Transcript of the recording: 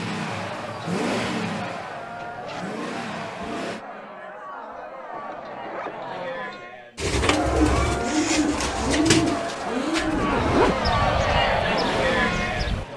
(no speech)